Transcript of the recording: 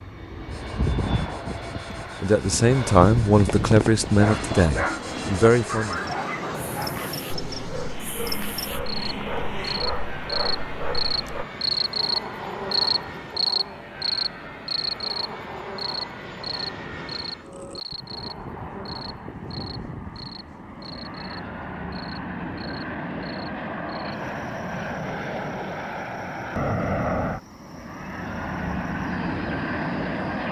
And at the same time, one of the cleverest men of the day, and very fond of